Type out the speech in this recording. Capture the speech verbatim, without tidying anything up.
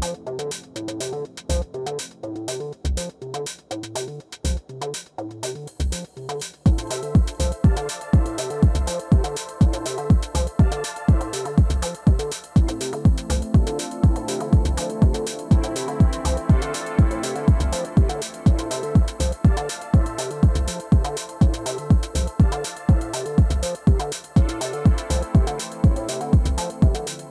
(no speech)